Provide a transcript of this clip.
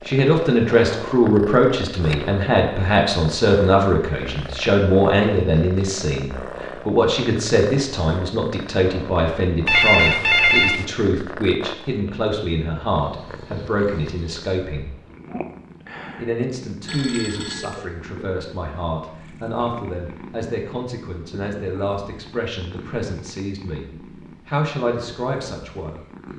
She had often addressed cruel reproaches to me and had, perhaps on certain other occasions, shown more anger than in this scene. But what she had said this time was not dictated by offended pride. It was the truth which, hidden closely in her heart, had broken it in escaping. In an instant, 2 years of suffering traversed my heart, and after them, as their consequence and as their last expression, the present seized me. How shall I describe such one?